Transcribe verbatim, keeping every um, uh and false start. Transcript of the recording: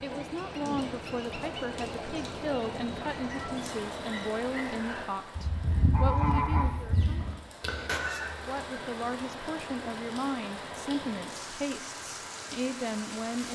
It was not long before the piper had the pig killed and cut into pieces and boiling in the pot. What will you do with your economy? What with the largest portion of your mind, sentiments, tastes, aid them when